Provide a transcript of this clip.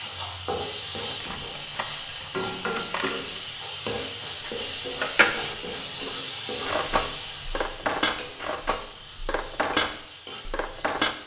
(no speech)